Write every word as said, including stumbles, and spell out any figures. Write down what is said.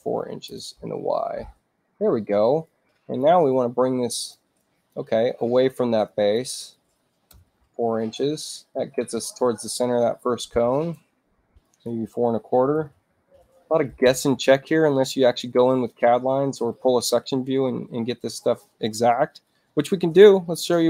four inches in the Y. There we go. And now we want to bring this, okay, away from that base, four inches. That gets us towards the center of that first cone, maybe four and a quarter. A lot of guess and check here unless you actually go in with C A D lines or pull a section view and, and get this stuff exact, which we can do. Let's show you